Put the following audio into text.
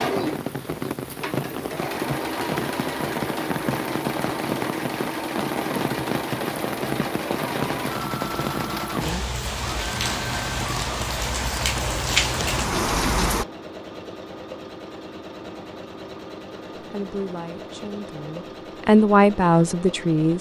And blue light shone through, and the white boughs of the trees